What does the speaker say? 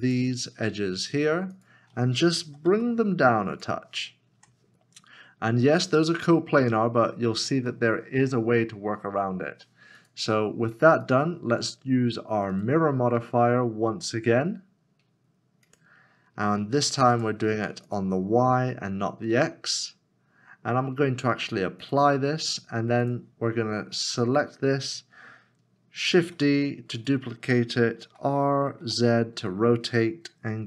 these edges here and just bring them down a touch. And yes, those are coplanar, but you'll see that there is a way to work around it. So with that done, let's use our mirror modifier once again. And this time we're doing it on the Y and not the X. And I'm going to actually apply this, and then we're going to select this, Shift D to duplicate it, R, Z to rotate, and